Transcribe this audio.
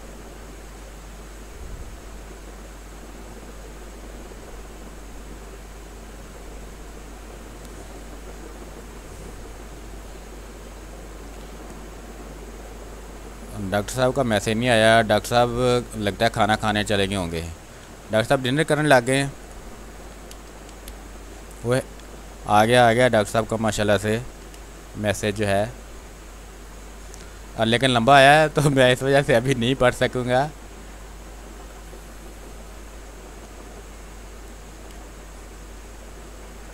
Doctor साहब का message नहीं आया। डॉक्टर साहब लगता है खाना खाने चले गए होंगे। डॉक्टर साहब डिनर करने लग गए हैं। वो आ गया डॉक्टर साहब का माशाल्लाह से मैसेज जो है, लेकिन लंबा आया है तो मैं इस वजह से अभी नहीं पढ़ सकूँगा।